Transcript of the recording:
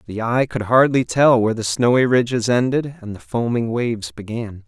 The eye could hardly tell where the snowy ridges ended and the foaming waves began.